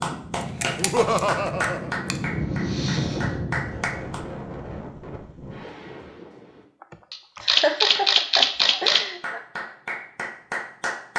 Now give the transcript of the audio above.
(no speech)